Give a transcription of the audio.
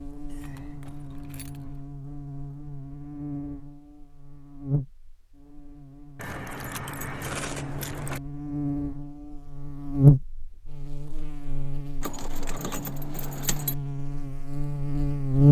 (no speech)